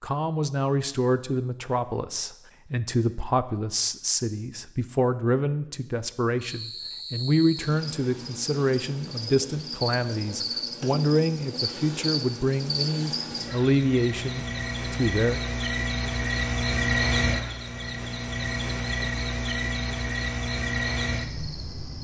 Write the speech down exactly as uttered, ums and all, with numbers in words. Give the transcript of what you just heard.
Calm was now restored to the metropolis and to the populous cities, before driven to desperation, and we return to the consideration of distant calamities, wondering if the future would bring any alleviation to their